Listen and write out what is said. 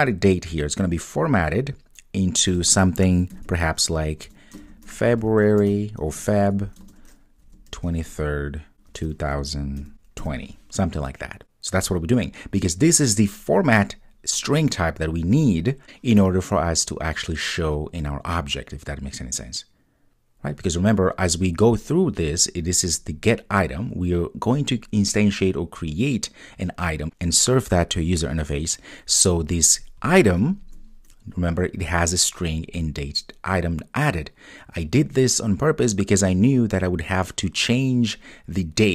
date here is going to be formatted into something perhaps like February or Feb 23rd, 2020, something like that. So that's what we're doing, because this is the format string type that we need in order for us to actually show in our object, if that makes any sense. Right? Because remember, as we go through this is the get item. We are going to instantiate or create an item and serve that to a user interface. So this item, remember, it has a string in date item added. I did this on purpose because I knew that I would have to change the date